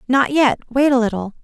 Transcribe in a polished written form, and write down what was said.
Not yet, wait a little.